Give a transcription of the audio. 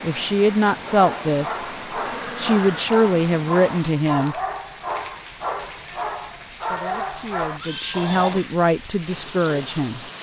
If she had not felt this, she would surely have written to him, but it appeared that she held it right to discourage him.